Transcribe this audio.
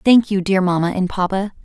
Thank you, dear Mama and Papa.